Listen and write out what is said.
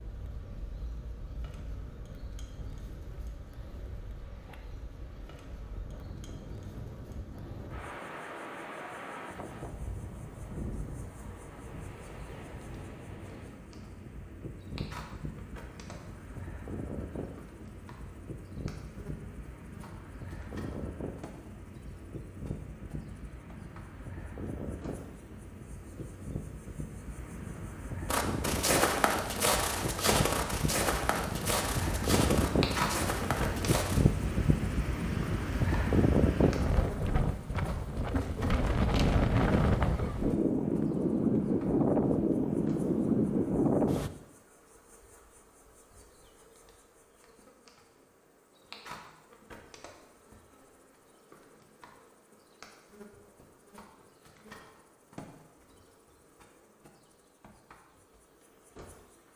(no speech)